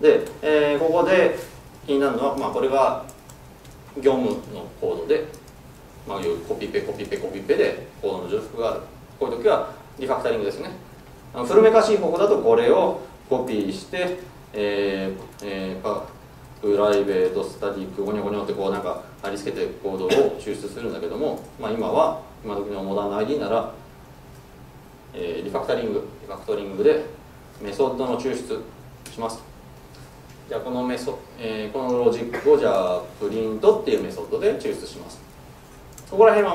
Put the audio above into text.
で、ここで気になるのは、これが業務のコードで、コピペでコードの重複がある。こういう時はリファクタリングですね。古めかしい方法だとこれをコピーして、プライベートスタティックゴニョゴニョってこうなんか貼り付けてコードを抽出するんだけども、今時のモダンな ID なら、リファクトリングでメソッドの抽出します。じゃあこのロジックをじゃあプリントっていうメソッドで抽出します。ここら辺は